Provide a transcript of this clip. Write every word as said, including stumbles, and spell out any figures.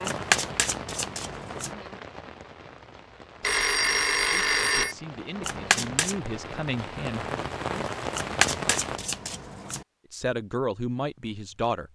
It seemed to indicate he knew his coming hand. It said a girl who might be his daughter.